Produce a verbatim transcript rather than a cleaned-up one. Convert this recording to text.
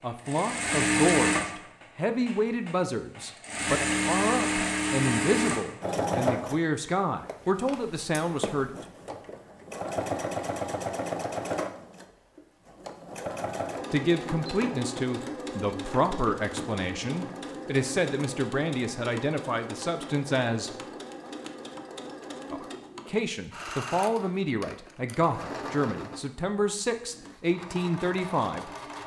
A flock of gorged, heavy-weighted buzzards, but far up and invisible in the clear sky. We're told that the sound was heard to give completeness to the proper explanation. It is said that Mister Brandeis had identified the substance as Cation, the fall of a meteorite at Gotha, Germany, September sixth, eighteen thirty-five.